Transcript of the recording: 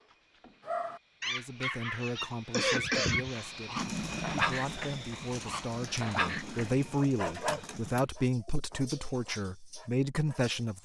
Elizabeth and her accomplices to be arrested. He brought them before the Star Chamber, where they freely, without being put to the torture, made confession of